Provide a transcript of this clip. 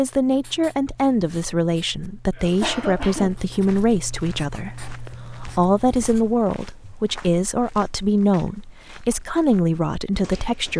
is the nature and end of this relation that they should represent the human race to each other. All that is in the world, which is or ought to be known, is cunningly wrought into the texture